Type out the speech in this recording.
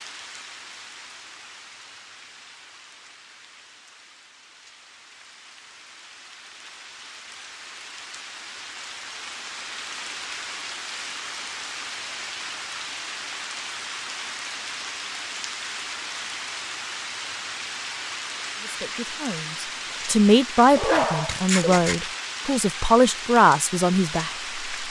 Respective homes to meet by appointment on the road. Pools of polished brass was on his back.